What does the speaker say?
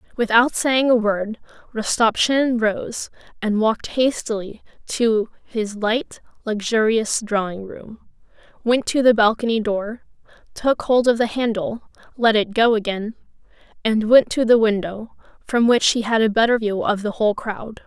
Without saying a word, Rostopchín rose and walked hastily to his light, luxurious drawing room, went to the balcony door, took hold of the handle, let it go again, and went to the window, from which he had a better view of the whole crowd.